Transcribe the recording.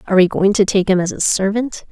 Are we going to take him as a servant?